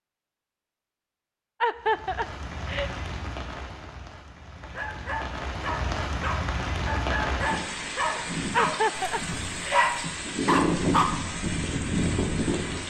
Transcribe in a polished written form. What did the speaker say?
(no speech)